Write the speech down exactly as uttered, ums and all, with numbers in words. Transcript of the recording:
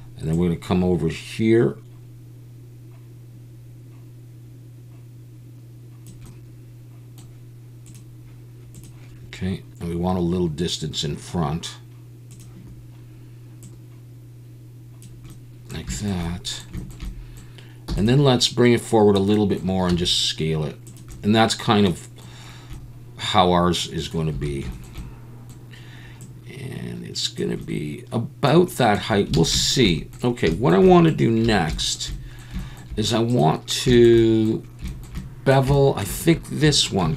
And then we're going to come over here. Okay, and we want a little distance in front. Like that. And then let's bring it forward a little bit more and just scale it. And that's kind of how ours is going to be. And it's going to be about that height. We'll see. Okay, what I want to do next is I want to bevel, I think this one.